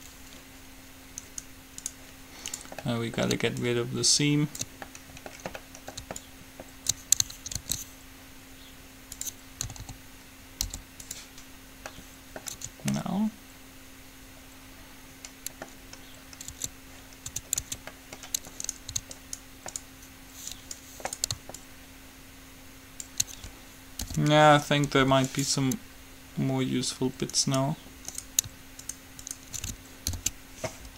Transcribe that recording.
We gotta get rid of the seam. Now. Yeah, I think there might be some more useful bits now.